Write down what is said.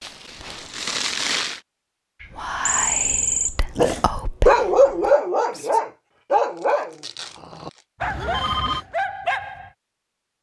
Wide open.